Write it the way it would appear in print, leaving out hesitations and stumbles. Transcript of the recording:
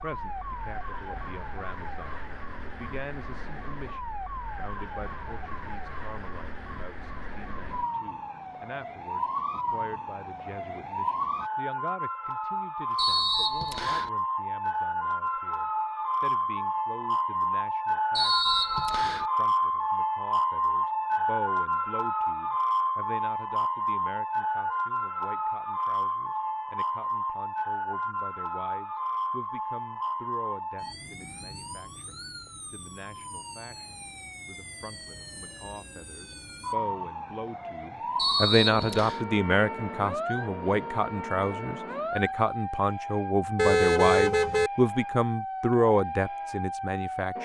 present the capital of the Upper Amazon, began as a simple mission founded by the Portuguese Carmelites in about 1692, and afterward acquired by the Jesuit mission. The Jangada continued to descend, but what a labyrinth the Amazon now appeared. Instead of being clothed in the national fashion, with a frontlet of macaw feathers, bow and blow tube, have they not adopted the American costume of white cotton trousers and a cotton poncho woven by their wives, who have become thorough adepts in its manufacturing, to the national fashion, with a frontlet of macaw feathers, bow and blow tube? Have they not adopted the American costume of white cotton trousers and a cotton poncho woven by their wives, who have become thorough adepts in its manufacturing?